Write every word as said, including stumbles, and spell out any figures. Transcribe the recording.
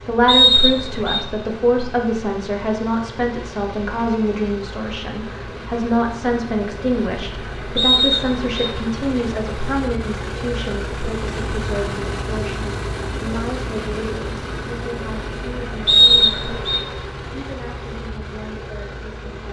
The latter proves to us that the force of the censor has not spent itself in causing the dream distortion, has not since been extinguished, but that this censorship continues as a permanent institution with the purpose of preserving the distortion. In my believers, people have to choose and choose even after we have learned their existence.